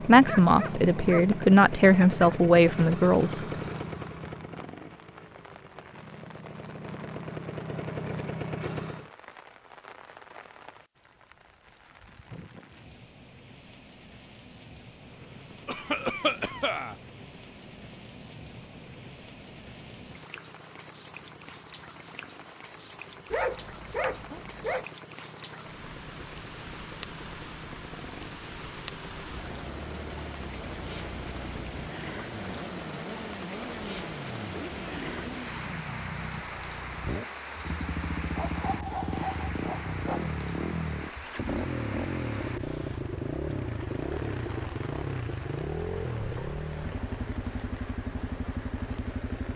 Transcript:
Maximoff, it appeared, could not tear himself away from the girls.